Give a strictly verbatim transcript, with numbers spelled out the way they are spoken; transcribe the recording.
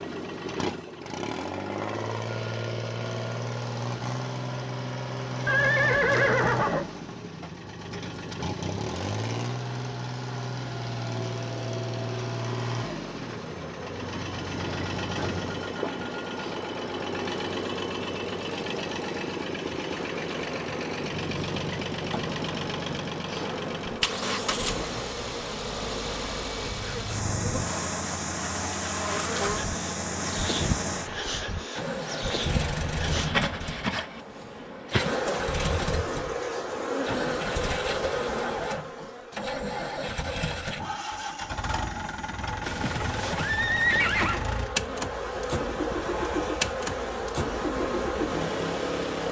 (no speech)